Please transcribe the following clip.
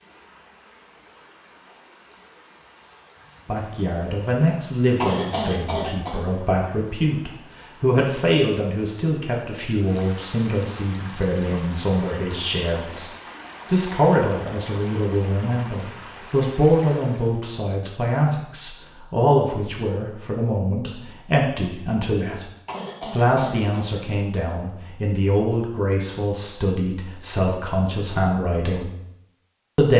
backyard of an ex-livery stable keeper of bad repute, who had failed and who still kept a few old single-seated berlins under his sheds. This corridor, as the reader will remember, was bordered on both sides by attics, all of which were, for the moment, empty and to let. At last the answer came down, in the old, graceful, studied, self-conscious handwriting. The